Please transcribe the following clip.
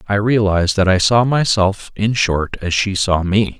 I realized that I saw myself in short as she saw me.